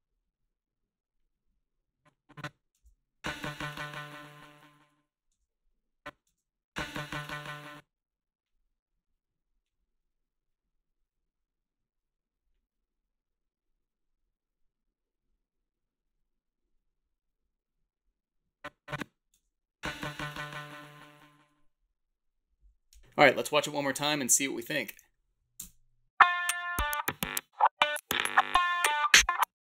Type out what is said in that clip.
All right, let's watch it one more time and see what we think.